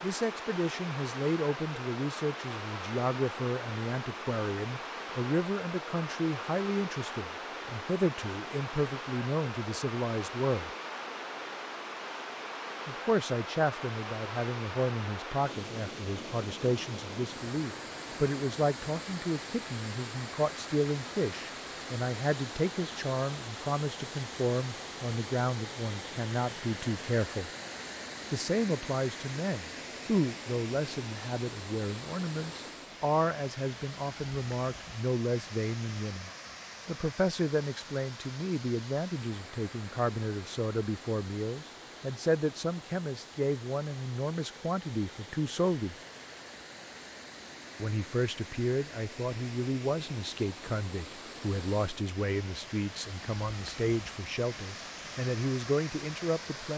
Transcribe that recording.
This expedition has laid open to the researchers of the geographer and the antiquarian a river and a country highly interesting and hitherto imperfectly known to the civilized world. Of course I chaffed him about having a horn in his pocket after his protestations of disbelief, but it was like talking to a kitten who'd been caught stealing fish, and I had to take his charm and promise to conform on the ground that one cannot be too careful. The same applies to men, who, though less in the habit of wearing ornaments, are, as has been often remarked, no less vain than women. The professor then explained to me the advantages of taking carbonate of soda before meals, and said that some chemists gave one an enormous quantity for 2 soldi. When he first appeared, I thought he really was an escaped convict who had lost his way in the streets and come on the stage for shelter, and that he was going to interrupt the play